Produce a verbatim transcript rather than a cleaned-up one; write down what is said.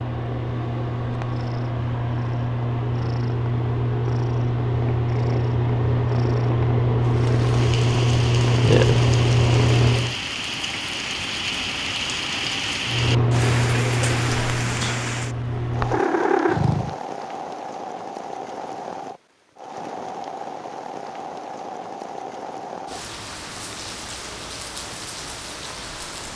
(no speech)